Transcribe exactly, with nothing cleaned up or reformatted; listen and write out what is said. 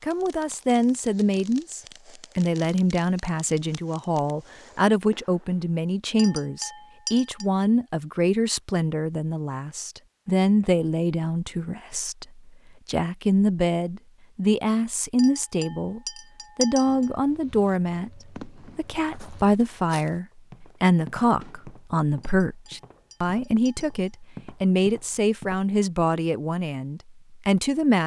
"Come with us, then," said the maidens, and they led him down a passage into a hall, out of which opened many chambers, each one of greater splendor than the last. Then they lay down to rest, Jack in the bed, the ass in the stable, the dog on the doormat, the cat by the fire, and the cock on the perch. And he took it, and made it safe round his body at one end, and to the mat